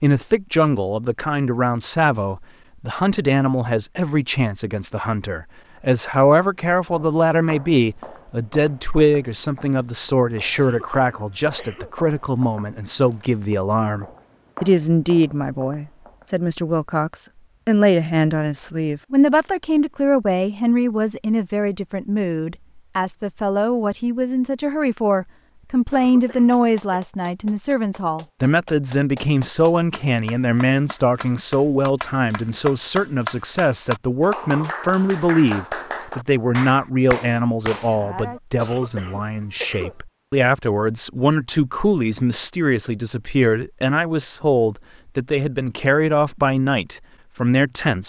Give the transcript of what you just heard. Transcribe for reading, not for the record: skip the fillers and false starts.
In a thick jungle of the kind around Tsavo, the hunted animal has every chance against the hunter, as however careful the latter may be, a dead twig or something of the sort is sure to crackle just at the critical moment and so give the alarm. "It is indeed, my boy," said Mr. Wilcox, and laid a hand on his sleeve. When the butler came to clear away, Henry was in a very different mood. Asked the fellow what he was in such a hurry for. Complained of the noise last night in the servants' hall. Their methods then became so uncanny and their man-stalking so well-timed and so certain of success that the workmen firmly believed that they were not real animals at all, but devils in lion's shape. Afterwards, 1 or 2 coolies mysteriously disappeared, and I was told that they had been carried off by night from their tents